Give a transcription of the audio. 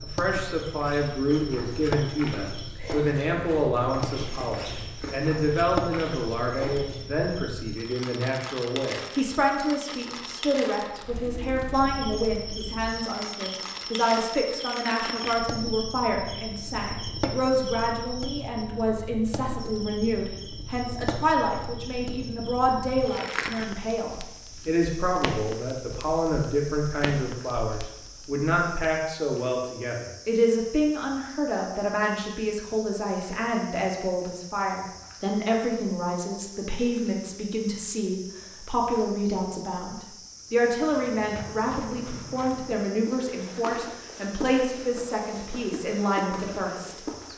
A fresh supply of brood was given to them, with an ample allowance of polish, and the development of the larvae then proceeded in the natural way. He sprang to his feet, stood erect, with his hair flying in the wind, his hands unsmooth, his eyes fixed on the National Guardsmen who were firing, and sang. It rose gradually and was incessantly renewed, hence a twilight which made even the broad daylight turn pale. It is probable that the pollen of different kinds of flowers would not pack so well together. It is a thing unheard of that a man should be as cold as ice and as bold as fire. Then everything rises, the pavements begin to seethe, popular redoubts abound. The artillerymen rapidly performed their maneuvers in force and placed this second piece in line with the first.